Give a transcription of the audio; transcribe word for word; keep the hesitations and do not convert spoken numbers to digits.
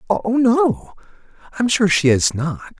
Oh, no. I'm sure she has not.